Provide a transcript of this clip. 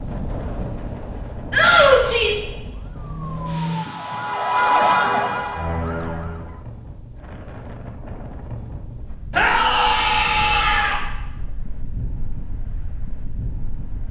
Oh, jeez!